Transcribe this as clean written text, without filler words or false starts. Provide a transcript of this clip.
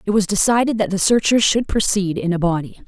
it was decided that the searchers should proceed in a body.